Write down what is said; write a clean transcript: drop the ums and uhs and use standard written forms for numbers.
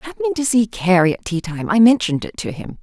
Happening to see Carey at tea time, I mentioned it to him.